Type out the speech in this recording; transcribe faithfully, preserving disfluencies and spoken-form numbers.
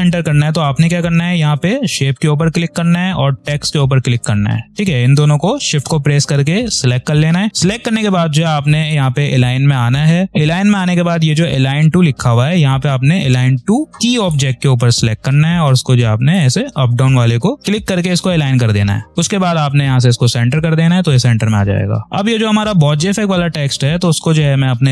Enter करना है तो आपने क्या करना है, यहाँ पे शेप के ऊपर क्लिक करना है और टेक्स्ट के ऊपर क्लिक करना है। ठीक है, इन दोनों को शिफ्ट को प्रेस करके सिलेक्ट कर लेना है। सिलेक्ट करने के बाद जो आपने यहाँ पे अलाइन में आना है। अलाइन में आने के बाद ये जो अलाइन टू लिखा हुआ है यहाँ पे आपने अलाइन टू की ऑब्जेक्ट के ऊपर सिलेक्ट करना है और उसको जो आपने ऐसे अप डाउन वाले को क्लिक करके इसको अलाइन कर देना है। उसके बाद आपने यहाँ से इसको सेंटर कर देना है तो ये सेंटर में आ जाएगा। अब ये जो हमारा बॉजेफेक वाला टेक्स्ट है तो उसको जो है मैं अपने